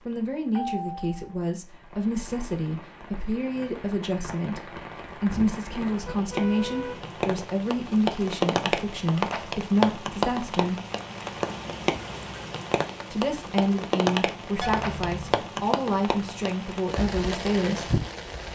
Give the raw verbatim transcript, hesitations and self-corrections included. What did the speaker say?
From the very nature of the case it was, of necessity, a period of adjustment, and to Missus Campbell's consternation there was every indication of friction, if not disaster. To this end and aim were sacrificed all the life and strength of whatever was theirs.